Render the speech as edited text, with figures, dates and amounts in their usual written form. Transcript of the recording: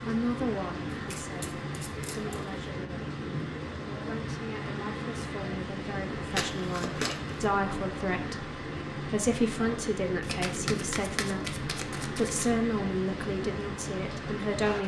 Another one, he said, somewhat leisurely. Writing out a lifeless form with a very professional line. Direful threat. As if he fronted in that case, he was safe enough. But Sir Norman luckily did not see it, and heard only